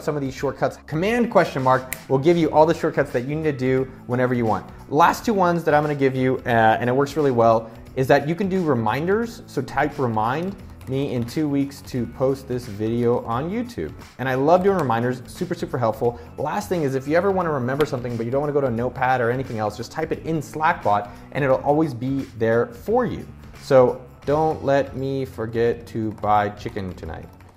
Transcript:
some of these shortcuts. Command ? will give you all the shortcuts that you need to do whenever you want. Last two ones that I'm gonna give you, and it works really well, is that you can do reminders. So type remind me in 2 weeks to post this video on YouTube. And I love doing reminders, super helpful. Last thing is if you ever wanna remember something but you don't wanna go to a notepad or anything else, just type it in Slackbot and it'll always be there for you. So don't let me forget to buy chicken tonight.